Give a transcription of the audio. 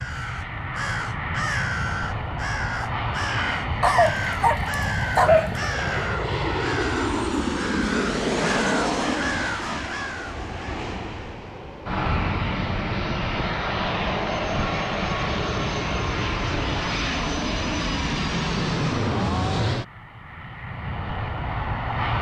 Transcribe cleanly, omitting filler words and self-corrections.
(no speech)